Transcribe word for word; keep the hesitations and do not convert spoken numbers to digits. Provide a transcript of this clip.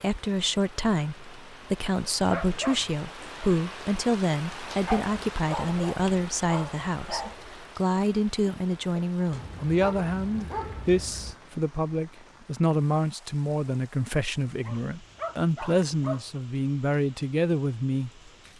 After a short time, the Count saw Bertuccio, who, until then, had been occupied on the other side of the house, glide into an adjoining room. On the other hand, this, for the public, does not amount to more than a confession of ignorance. The unpleasantness of being buried together with me